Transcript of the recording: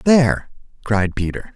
"There!" cried Peter.